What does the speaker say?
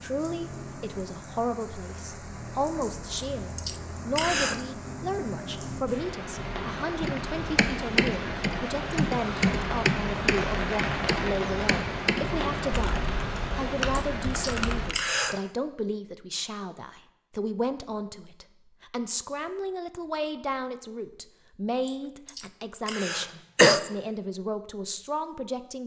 Truly, it was a horrible place, almost Sheol. Nor did we learn much, for beneath us, 120 feet or more, projecting bend went up on a view of what lay below. If we have to die, I would rather do so moving, but I don't believe that we shall die. So we went on to it, and scrambling a little way down its route, made an examination, passing the end of his rope to a strong projecting